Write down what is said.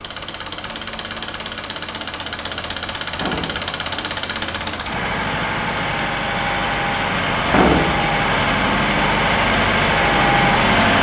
(no speech)